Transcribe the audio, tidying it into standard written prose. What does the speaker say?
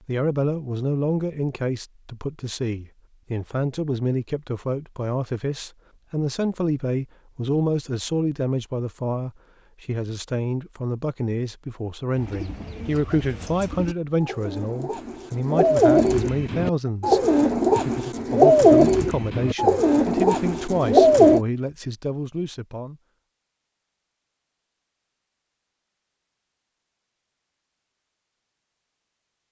The Arabella was no longer in case to put to sea. The Infanta was merely kept afloat by artifice, and the San Felipe was almost as sorely damaged by the fire she had sustained from the buccaneers before surrendering. He recruited 500 adventurers in all, and he might have had as many thousands if he could have offered them accommodation. But he would think twice before he lets his devils loose upon